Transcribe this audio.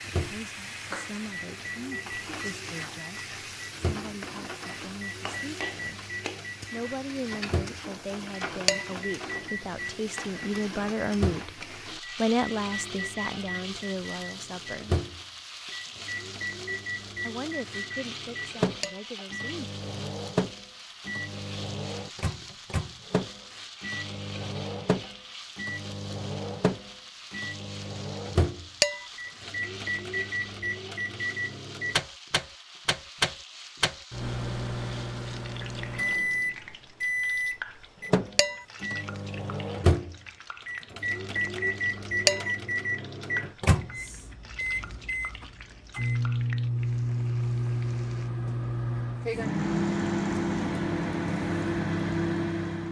Assalamualaikum, whispered Jess. Somebody else sat down with the sleepover. Nobody remembered that they had been a week without tasting either butter or meat, when at last they sat down to the royal supper. I wonder if we couldn't fix that regular scene. Okay, go.